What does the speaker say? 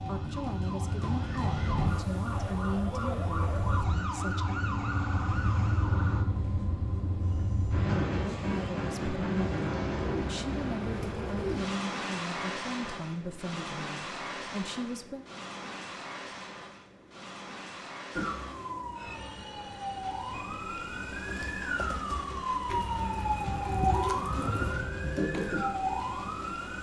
Joanna was given a hat and taught a name dearly upon such a mother was put on record. She remembered that the old woman had at one time befriended her, and she was with